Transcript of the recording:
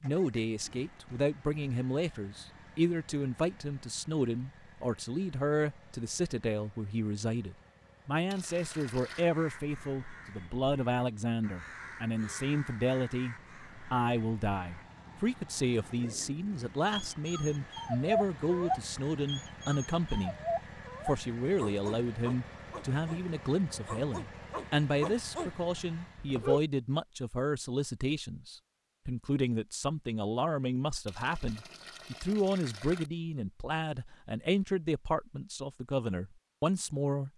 No day escaped without bringing him letters, either to invite him to Snowdon or to lead her to the citadel where he resided. My ancestors were ever faithful to the blood of Alexander, and in the same fidelity I will die. Frequency of these scenes at last made him never go to Snowdon unaccompanied, for she rarely allowed him to have even a glimpse of Helen, and by this precaution he avoided much of her solicitations. Concluding that something alarming must have happened, he threw on his brigandine and plaid and entered the apartments of the governor. Once more